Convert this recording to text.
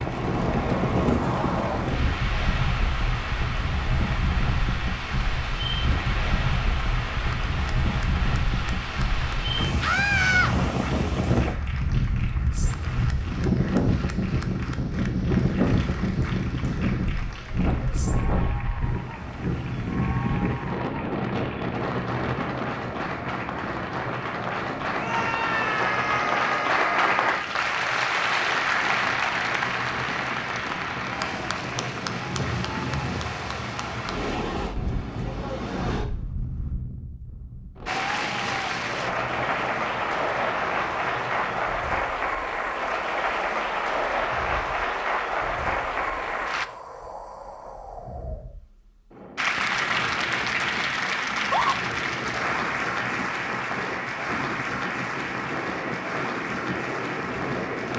(no speech)